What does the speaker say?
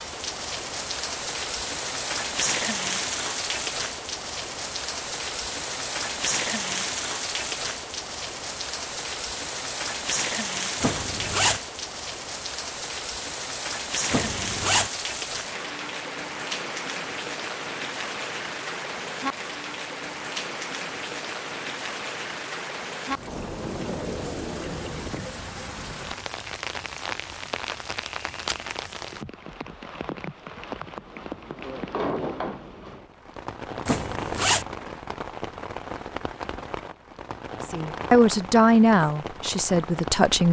If I were to die now, she said with a touching